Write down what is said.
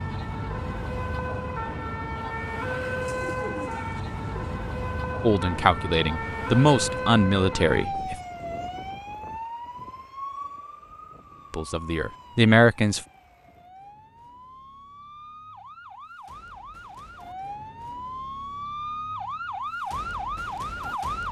Old and calculating, the most unmilitary peoples of the earth. The Americans